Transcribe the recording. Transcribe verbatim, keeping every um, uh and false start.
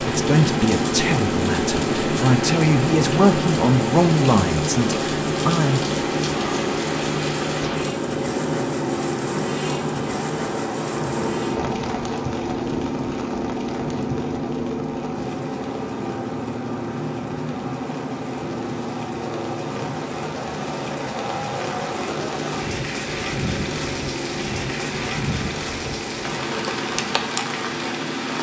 It's going to be a terrible matter, for I tell you he is working on wrong lines, and I...